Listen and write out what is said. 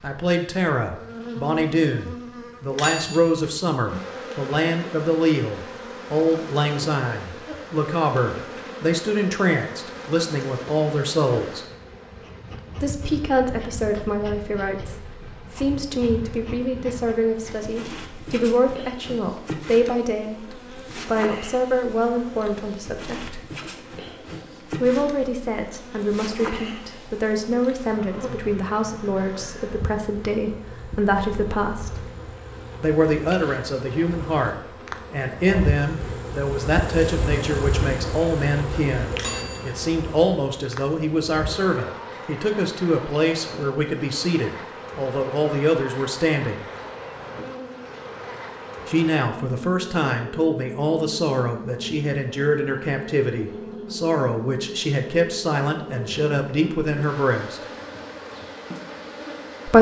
I played Tara, Bonnie Doon, The Last Rose of Summer, The Land of the Leal, Auld Lang Syne, Lochaber. They stood entranced, listening with all their souls. This piquant episode of my life, he writes, seems to me to be really deserving of study, to be worth etching up, day by day, by an observer well informed on the subject. We have already said, and we must repeat, that there is no resemblance between the House of Lords of the present day and that of the past. They were the utterance of the human heart, and in them there was that touch of nature which makes all men kin. It seemed almost as though he was our servant. He took us to a place where we could be seated, although all the others were standing. She now, for the first time, told me all the sorrow that she had endured in her captivity, sorrow which she had kept silent and shut up deep within her breast.